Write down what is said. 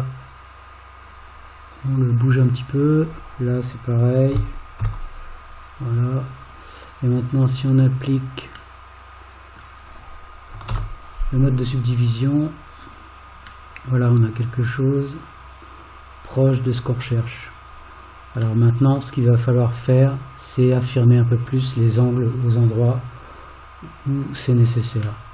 On le bouge un petit peu. Là c'est pareil. Voilà. Et maintenant si on applique le mode de subdivision, voilà, on a quelque chose proche de ce qu'on recherche. Alors maintenant ce qu'il va falloir faire, c'est affirmer un peu plus les angles aux endroits où c'est nécessaire.